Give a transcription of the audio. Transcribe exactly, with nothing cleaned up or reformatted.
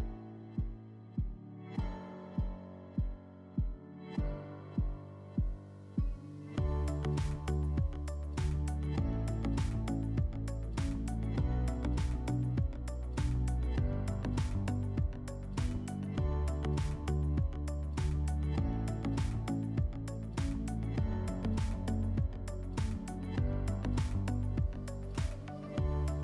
(no speech)